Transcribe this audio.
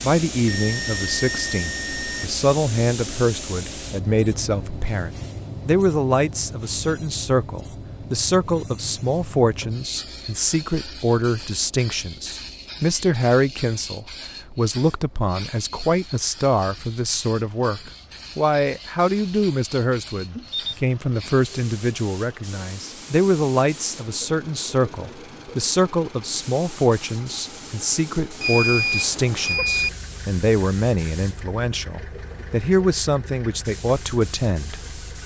By the evening of the 16th, the subtle hand of Hurstwood had made itself apparent. They were the lights of a certain circle, the circle of small fortunes and secret order distinctions. Mr. Harry Kinsale was looked upon as quite a star for this sort of work. "Why, how do you do, Mr. Hurstwood?" came from the first individual recognized. They were the lights of a certain circle, the circle of small fortunes and secret order distinctions, and they were many and influential, that here was something which they ought to attend.